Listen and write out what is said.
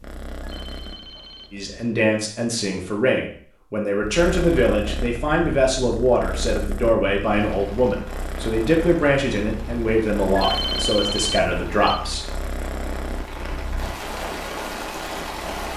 and dance and sing for rain. When they return to the village, they find a vessel of water set at the doorway by an old woman. So they dip their branches in it and wave them aloft so as to scatter the drops.